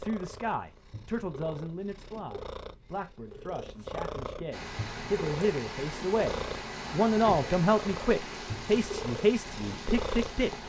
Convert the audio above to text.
To the sky, turtle doves and linnets fly, blackbird, thrush, and chaffinch gay, hither, hither, haste away. One and all, come help me quick, haste ye, pick, pick, pick.